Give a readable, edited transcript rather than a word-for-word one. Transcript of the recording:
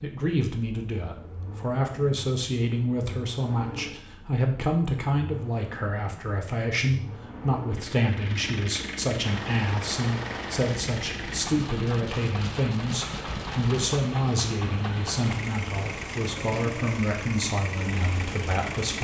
It grieved me to do it, for after associating with her so much, I had come to kind of like her after a fashion, notwithstanding she was such an ass, and said such stupid irritating things, and was so nauseatingly sentimental, was far from reconciling him to that despite.